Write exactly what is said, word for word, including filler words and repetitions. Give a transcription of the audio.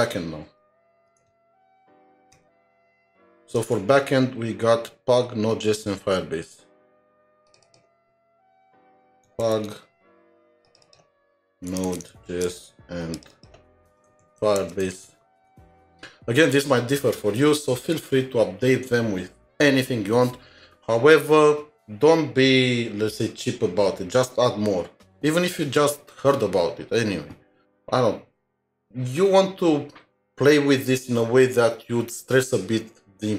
backend now. So for backend, we got Pug, Node.js, and Firebase. Pug, Node.js, and Firebase. Again, this might differ for you, so feel free to update them with anything you want. However, don't be, let's say, cheap about it. Just add more. Even if you just heard about it anyway. I don't. You want to play with this in a way that you'd stress a bit the